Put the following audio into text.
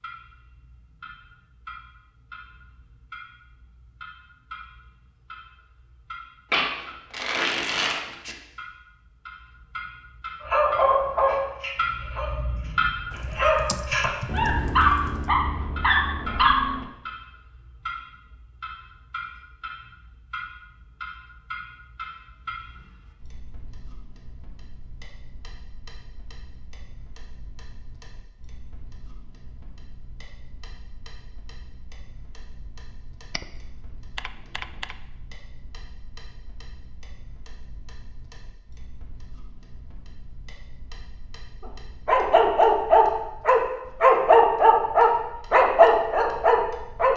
(no speech)